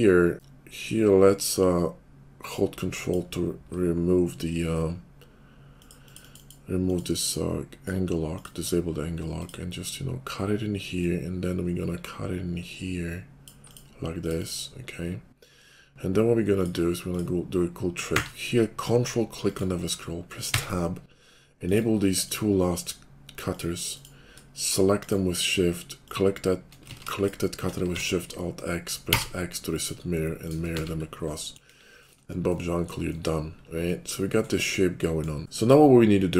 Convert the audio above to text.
Here let's hold control to remove the remove this angle lock, disabled angle lock, and just, you know, cut it in here, and then we're gonna cut it in here like this, okay? And then what we're gonna do is we're gonna go do a cool trick. Here, control click on the scroll, press tab, enable these two last cutters, select them with shift, click that cutter with shift alt X, press X to reset mirror, and mirror them across. And Bob's uncle, you're done, right? So we got this shape going on. So now what we need to do